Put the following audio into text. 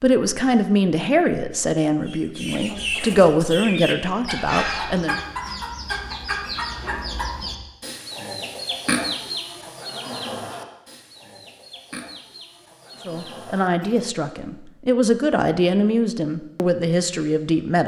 But it was kind of mean to Harriet, said Anne rebukingly, to go with her and get her talked about, and then... So an idea struck him. It was a good idea and amused him, with the history of deep metal.